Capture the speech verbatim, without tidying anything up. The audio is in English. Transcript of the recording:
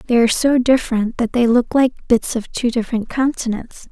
They are so different that they look like bits of two different continents.